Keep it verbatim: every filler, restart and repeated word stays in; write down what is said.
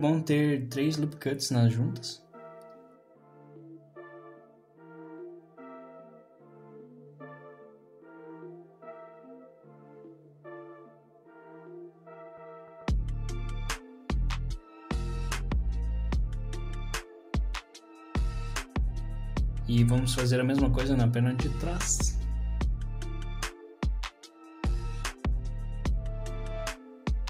Vão ter três loop cuts nas juntas. E vamos fazer a mesma coisa na perna de trás.